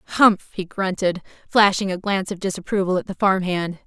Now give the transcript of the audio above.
"Humph!" he grunted, flashing a glance of disapproval at the farmhand.